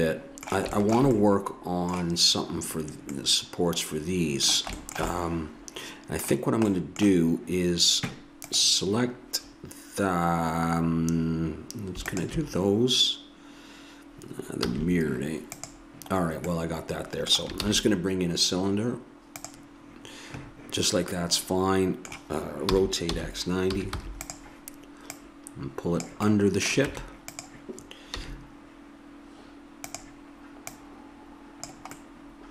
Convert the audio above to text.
I want to work on something for the supports for these. I think what I'm going to do is select the, I'm just going to do those. They're mirrored, eh? All right, well, I got that there. So I'm just going to bring in a cylinder. Just like that's fine. Rotate X90. And pull it under the ship.